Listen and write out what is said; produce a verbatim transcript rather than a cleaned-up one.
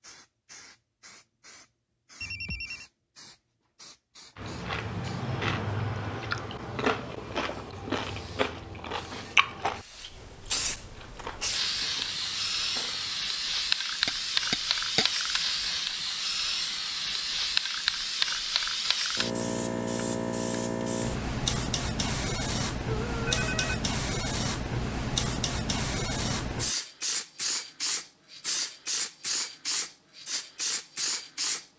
(no speech)